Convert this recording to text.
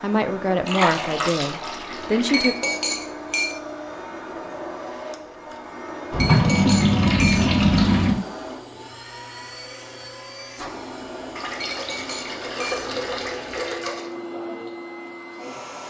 I might regret it more if I did. Then she took...